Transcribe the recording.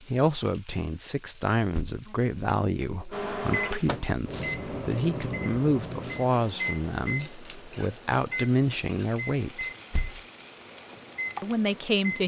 He also obtained 6 diamonds of great value on pretense that he could remove the flaws from them without diminishing their weight. When they came to